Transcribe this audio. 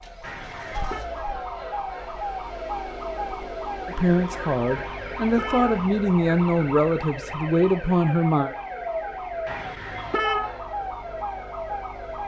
The parents' card, and the thought of meeting the unknown relatives had weighed upon her mind.